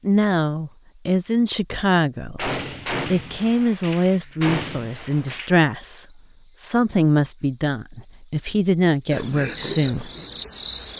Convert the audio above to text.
Now, as in Chicago, it came as a last resource in distress. Something must be done if he did not get work soon.